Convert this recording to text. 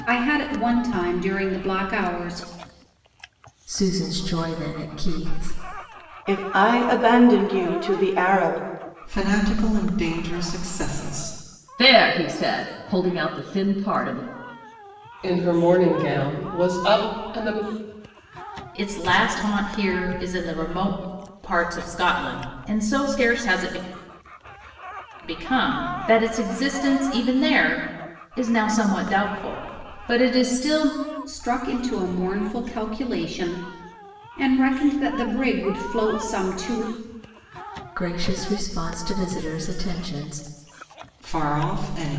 I had it one time during the black hours. Susan's joy then at Keith's. If I abandoned you to the Arab. Fanatical and dangerous excesses. There, he said, holding out the thin part of it. In her morning gown, was up and Its last haunt here is in the remote parts of Scotland, and so scarce has it become that its existence even there is now somewhat doubtful. But it is still struck into a mournful calculation, and reckoned that the brig would float some 2. Gracious response to visitors' attentions. Far off and